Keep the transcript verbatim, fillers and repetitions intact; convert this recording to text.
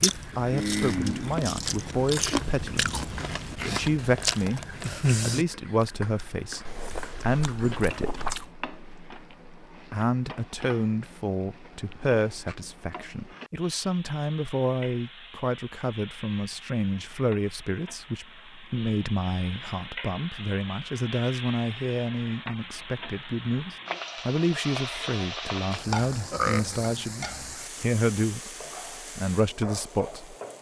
If I have spoken to my aunt with boyish petulance, when she vexed me, at least it was to her face, and regretted, and atoned for to her satisfaction. It was some time before I quite recovered from a strange flurry of spirits, which made my heart bump very much, as it does when I hear any unexpected good news. I believe she is afraid to laugh loud, lest I should hear her do, and rush to the spot.